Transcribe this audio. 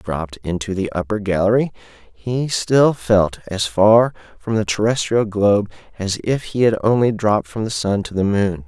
dropped into the upper gallery, he still felt as far from the terrestrial globe as if he had only dropped from the sun to the moon.